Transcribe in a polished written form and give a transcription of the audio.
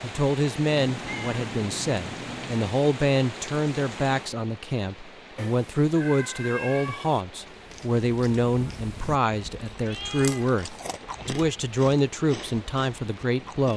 He told his men what had been said, and the whole band turned their backs on the camp and went through the woods to their old haunts, where they were known and prized at their true worth. He wished to join the troops in time for the great blow